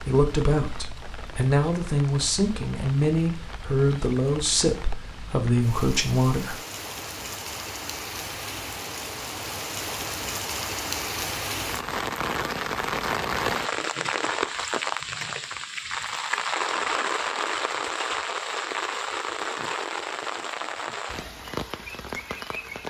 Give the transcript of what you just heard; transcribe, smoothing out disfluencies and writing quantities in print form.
He looked about, and now the thing was sinking, and Minnie heard the low sip of the encroaching water.